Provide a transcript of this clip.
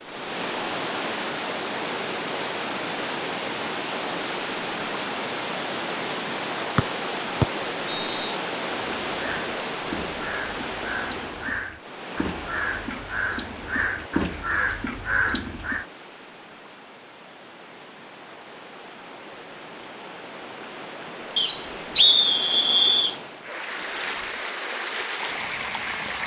(no speech)